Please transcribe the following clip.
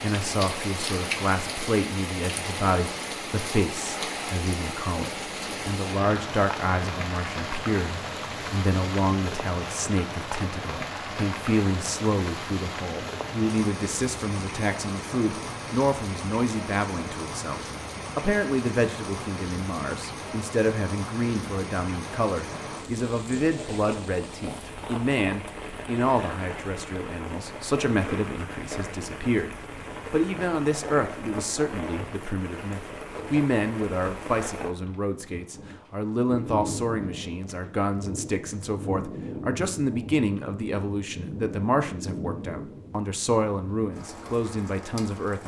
kind of softly, sort of glass plate near the edge of the body, the face, as we may call it, and the large dark eyes of the Martian peering, and then a long metallic snake of tentacle came feeling slowly through the hole. He would neither desist from his attacks on the food, nor from his noisy babbling to himself. Apparently the vegetable kingdom in Mars, instead of having green for a dominant color, is of a vivid blood-red tint. In man, in all the higher terrestrial animals, such a method of increase has disappeared. But even on this Earth, it was certainly the primitive method. We men, with our bicycles and road skates, our Lilienthal soaring machines, our guns and sticks and so forth, are just in the beginning of the evolution that the Martians have worked out. Under soil and ruins, closed in by tons of earth